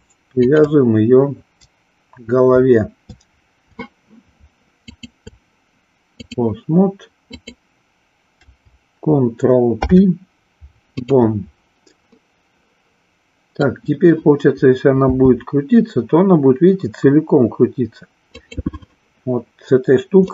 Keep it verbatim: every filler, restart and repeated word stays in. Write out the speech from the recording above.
привяжем ее к голове. Постмод, контрол пи, бон. Так, теперь получается, если она будет крутиться, то она будет, видите, целиком крутиться. Вот с этой штукой